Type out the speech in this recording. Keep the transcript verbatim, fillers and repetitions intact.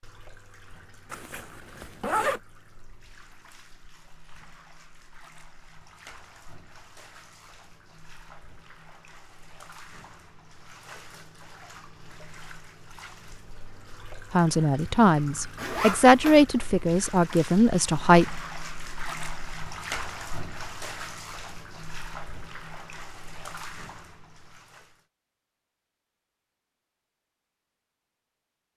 Found in early times. Exaggerated figures are given as to height,